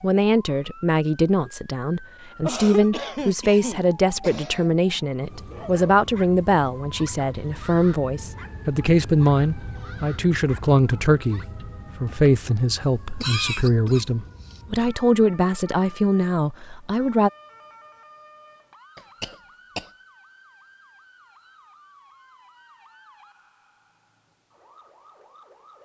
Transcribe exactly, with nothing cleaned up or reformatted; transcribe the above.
When they entered, Maggie did not sit down, and Stephen, whose face had a desperate determination in it, was about to ring the bell when she said in a firm voice, "Had the case been mine, I too should have clung to Turkey for faith in his help and superior wisdom. What I told you at Bassett I feel now. I would rather..."